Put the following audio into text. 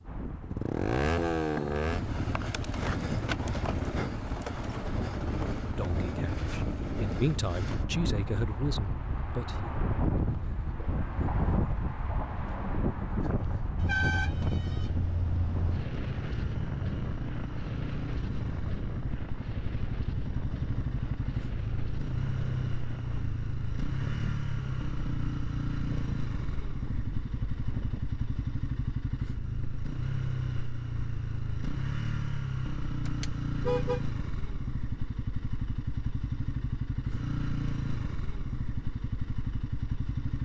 Donkey Cash. In the meantime, Cheesacre had risen, but